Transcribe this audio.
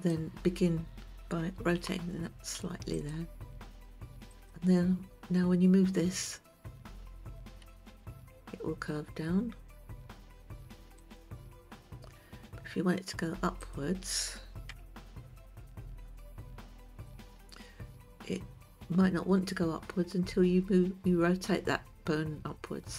Then begin by rotating that slightly there. And then now when you move this, it will curve down. If you want it to go upwards, it might not want to go upwards until you rotate that bone upwards.